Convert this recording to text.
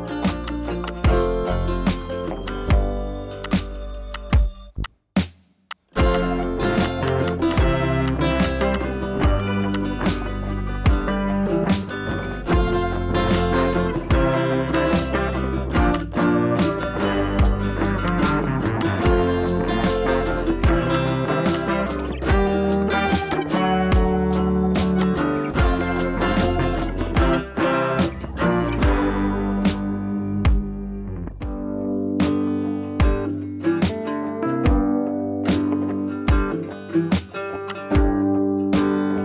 (no speech)